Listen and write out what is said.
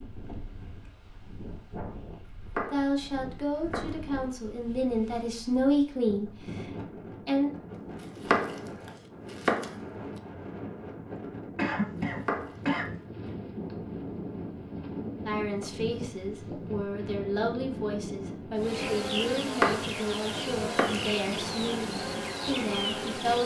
Thou shalt go to the council in linen that is snowy clean, and Sirens' faces were their lovely voices, by which they lured her to go on shore, and there, smooth in there, he fell